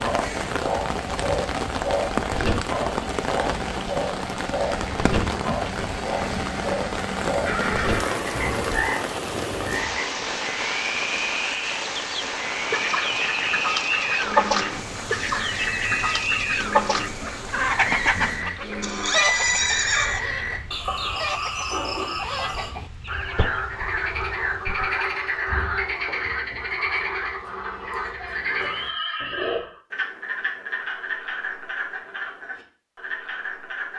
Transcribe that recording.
(no speech)